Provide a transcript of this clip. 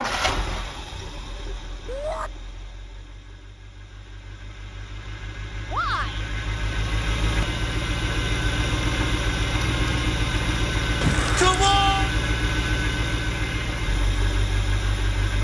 (no speech)